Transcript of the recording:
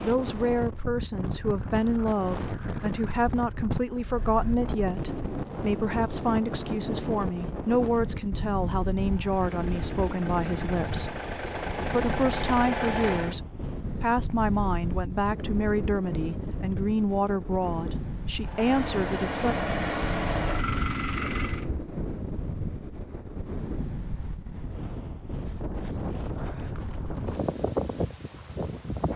those rare persons who have been in love, and who have not completely forgotten it yet, may perhaps find excuses for me. No words can tell how the name jarred on me spoken by his lips. For the first time for years past my mind went back to Mary Dermody and Greenwater Broad. She answered with a sudden...